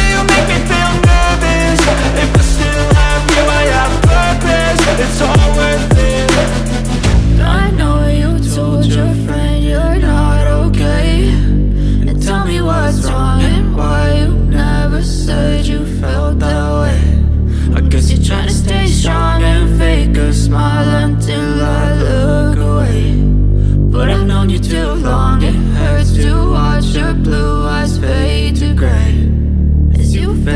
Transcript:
You make me feel nervous. If I still have you, I have purpose. It's all worth it. I know you told your friend you're not okay, and tell me what's wrong and why you never said you felt that way. I guess you're trying to stay strong and fake a smile until I look away. But I've known you too long, it hurts to watch your blue eyes fade to gray.